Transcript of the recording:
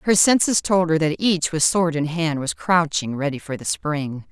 Her senses told her that each with sword in hand was crouching ready for the spring.